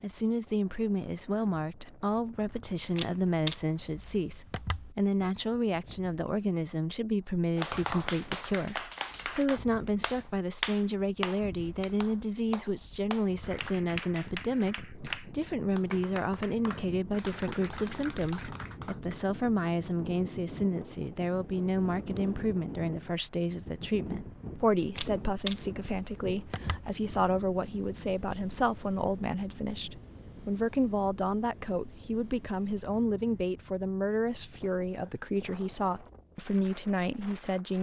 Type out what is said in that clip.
As soon as the improvement is well marked, all repetition of the medicine should cease, and the natural reaction of the organism should be permitted to complete the cure. Who has not been struck by the strange irregularity that in a disease which generally sets in as an epidemic, different remedies are often indicated by different groups of symptoms? If the sulfur miasm gains the ascendancy, there will be no marked improvement during the first days of the treatment. 40, said Puffin sycophantically, as he thought over what he would say about himself when the old man had finished. When Verkenval donned that coat, he would become his own living bait for the murderous fury of the creature he saw. "From you tonight," he said genially.